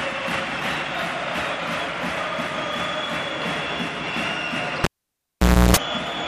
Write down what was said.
(no speech)